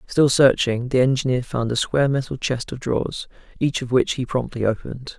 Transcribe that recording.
Still searching, the engineer found a square metal chest of drawers, each of which he promptly opened.